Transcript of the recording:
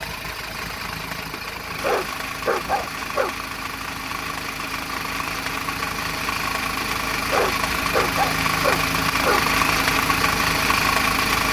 (no speech)